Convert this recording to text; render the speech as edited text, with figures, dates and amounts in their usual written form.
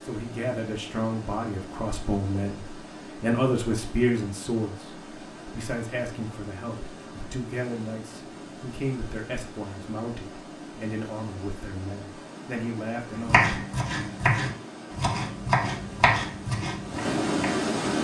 So he gathered a strong body of crossbow men, and others with spears and swords, besides asking for the help of 2 gallant knights who came with their esquires mounted and in armor with their men. Then he laughed and